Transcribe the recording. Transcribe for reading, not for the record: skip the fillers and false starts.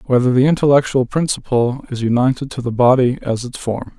whether the intellectual principle is united to the body as its form.